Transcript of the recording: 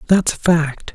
That's a fact.